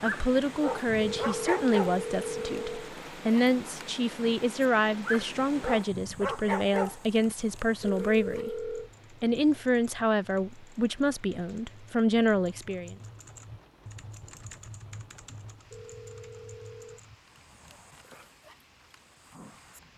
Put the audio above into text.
Of political courage he certainly was destitute, and thence chiefly is derived the strong prejudice which prevails against his personal bravery, an inference, however, which must be owned from general experience.